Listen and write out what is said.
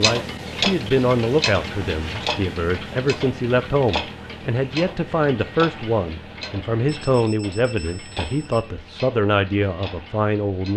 like he had been on the lookout for them, the birds, ever since he left home, and had yet to find the first one, and from his tone it was evident that he thought the southern idea of a fine old